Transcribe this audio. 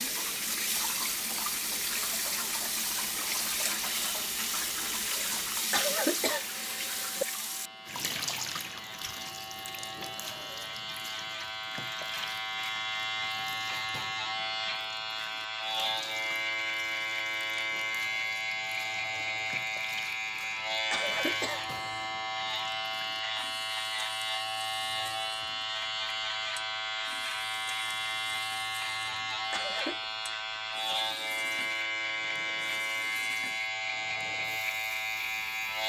(no speech)